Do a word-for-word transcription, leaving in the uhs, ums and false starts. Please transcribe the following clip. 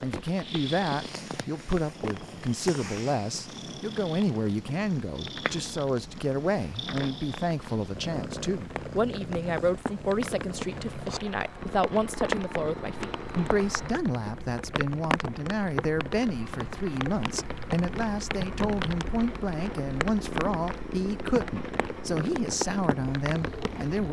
If you can't do that, you'll put up with considerable less. You'll go anywhere you can go, just so as to get away, and be thankful of the chance, too. One evening, I rode from forty-second Street to fifty-ninth without once touching the floor with my feet. Grace Dunlap, that's been wanting to marry their Benny for three months, and at last they told him point blank and once for all he couldn't. So he has soured on them, and they're